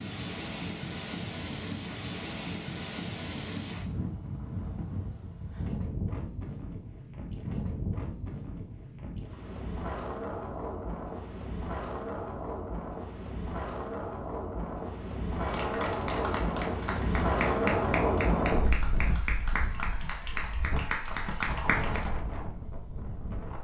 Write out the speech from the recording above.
(no speech)